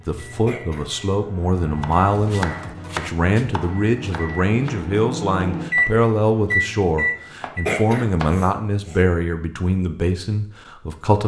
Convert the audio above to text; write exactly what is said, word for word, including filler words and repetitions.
the foot of a slope more than a mile in length, which ran to the ridge of a range of hills lying parallel with the shore and forming a monotonous barrier between the basin of cultivated